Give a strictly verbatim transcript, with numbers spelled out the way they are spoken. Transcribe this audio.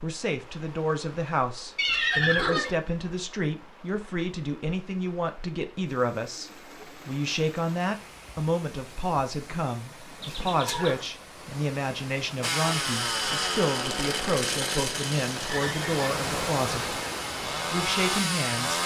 We're safe to the doors of the house. The minute we step into the street, you're free to do anything you want to get either of us. Will you shake on that? A moment of pause had come, a pause which, in the imagination of Ronki, was filled with the approach of both the men toward the door of the closet. We've shaken hands,